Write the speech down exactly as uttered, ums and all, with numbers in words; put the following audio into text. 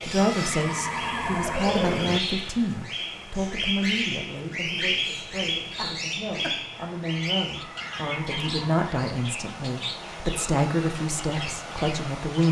The driver says he was called about nine fifteen, told to come immediately, but he waited for Brave out of the hill on the main road, found that he did not die instantly, but staggered a few steps, clutching at the wound.